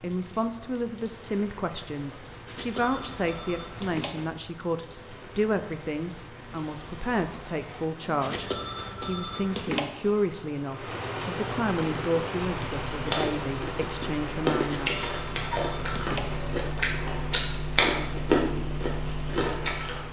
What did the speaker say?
In response to Elizabeth's timid questions, she vouchsafed the explanation that she could do everything and was prepared to take full charge. He was thinking, curiously enough, of the time when his daughter Elizabeth was a baby. It's changed her mind now.